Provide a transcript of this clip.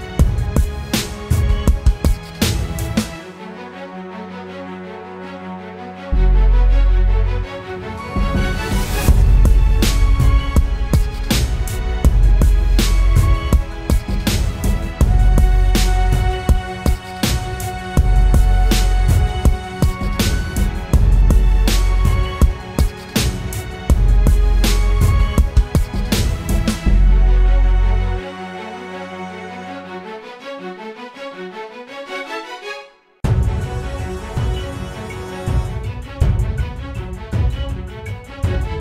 (no speech)